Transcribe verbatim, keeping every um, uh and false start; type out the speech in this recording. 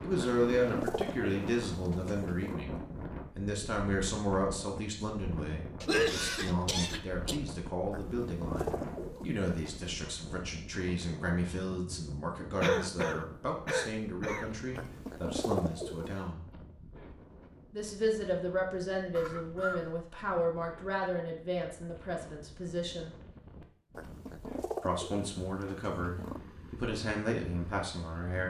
It was early on a particularly dismal November evening, and this time we were somewhere out southeast London way, just beyond what they are pleased to call the building line. You know these districts of wretched trees and grimy fields and market gardens that are about the same to real country that a slum is to a town. This visit of the representatives of women with power marked rather an advance in the president's position. Crossed once more to the cupboard, he put his hand lightly in passing on her hair.